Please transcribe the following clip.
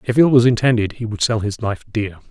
If ill was intended, he would sell his life dear.